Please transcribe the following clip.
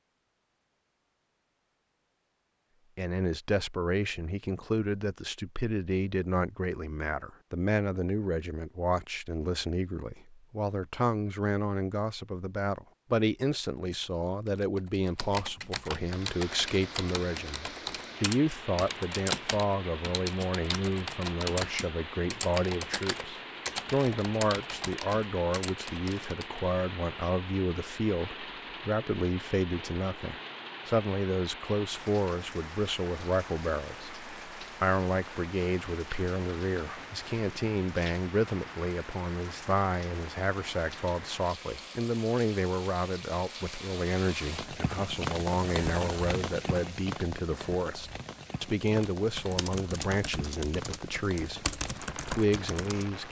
and in his desperation he concluded that the stupidity did not greatly matter. The men of the new regiment watched and listened eagerly, while their tongues ran on in gossip of the battle. But he instantly saw that it would be impossible for him to escape from the regiment. The youth thought the damp fog of early morning moved from the rush of a great body of troops. During the march, the ardor which the youth had acquired when out of view of the field rapidly faded to nothing. Suddenly those close forests would bristle with rifle barrels. Iron-like brigades would appear in the rear. His canteen banged rhythmically upon his thigh, and his haversack bobbed softly. In the morning they were routed out with early energy, and hustled along a narrow road that led deep into the forest. Began to whistle among the branches and nip at the trees. Twigs and leaves